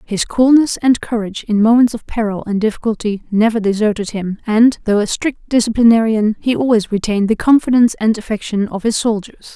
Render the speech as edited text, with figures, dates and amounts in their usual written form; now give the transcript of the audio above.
His coolness and courage in moments of peril and difficulty never deserted him, and, though a strict disciplinarian, he always retained the confidence and affection of his soldiers.